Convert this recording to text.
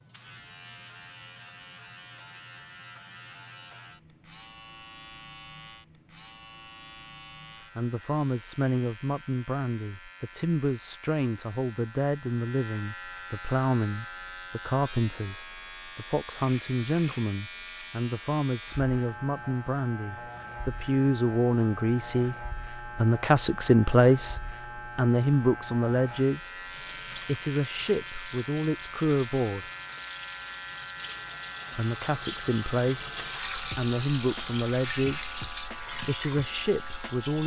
and the farmers smelling of mutton brandy. The timbers strain to hold the dead and the living, the ploughmen, the carpenters, the fox-hunting gentlemen, and the farmers smelling of mutton brandy. The pews are worn and greasy, and the cassocks in place, and the hymn books on the ledges. It is a ship with all its crew aboard, and the cassocks in place, and the hymn books on the ledges. It is a ship with all